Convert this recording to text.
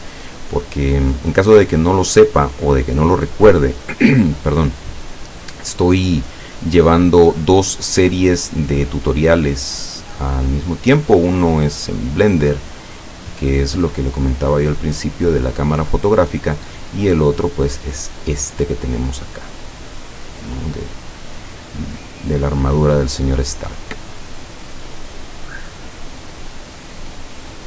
porque en caso de que no lo sepa o de que no lo recuerde, perdón, estoy llevando 2 series de tutoriales al mismo tiempo. Uno es en Blender, que es lo que le comentaba yo al principio de la cámara fotográfica, y el otro pues es este que tenemos acá, ¿no? de la armadura del señor Stark.